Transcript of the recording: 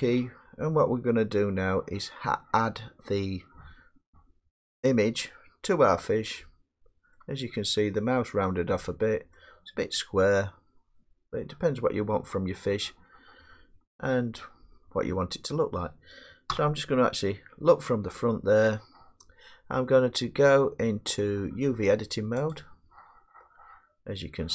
key, and what we're going to do now is add the image to our fish. As you can see, the mouse rounded off a bit. It's a bit square, but it depends what you want from your fish and what you want it to look like. So I'm just going to actually look from the front there. I'm going to go into UV editing mode, as you can